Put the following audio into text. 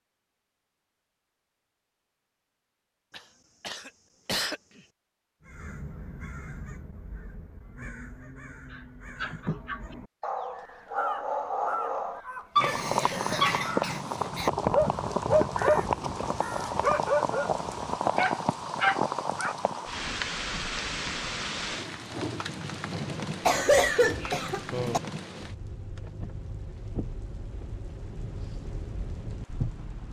(no speech)